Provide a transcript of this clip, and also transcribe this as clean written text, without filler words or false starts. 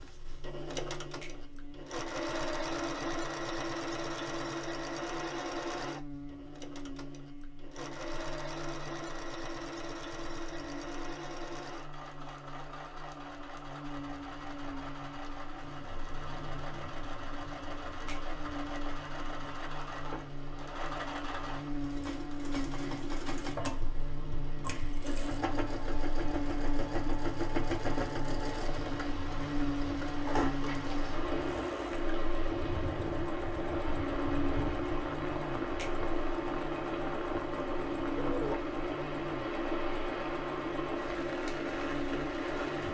(no speech)